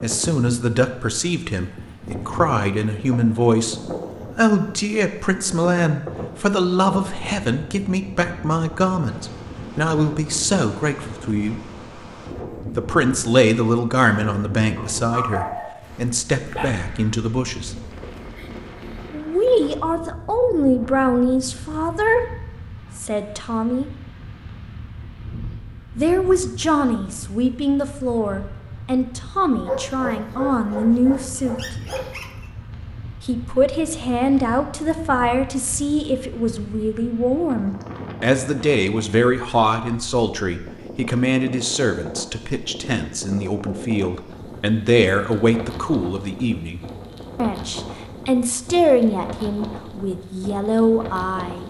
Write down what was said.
As soon as the duck perceived him, it cried in a human voice, "Oh dear, Prince Milan, for the love of heaven, give me back my garment, and I will be so grateful to you." The prince laid the little garment on the bank beside her and stepped back into the bushes. "We are the only brownies, Father," said Tommy. There was Johnny sweeping the floor and Tommy trying on the new suit. He put his hand out to the fire to see if it was really warm. As the day was very hot and sultry, he commanded his servants to pitch tents in the open field, and there await the cool of the evening. And staring at him with yellow eyes.